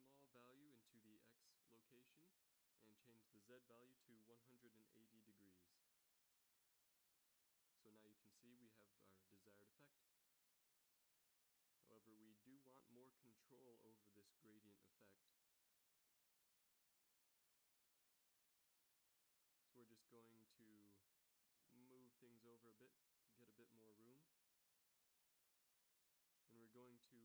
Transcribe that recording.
small value into the X location and change the Z value to 180 degrees. So now you can see we have our desired effect. However, we do want more control over this gradient effect. So we're just going to move things over a bit, get a bit more room. And we're going to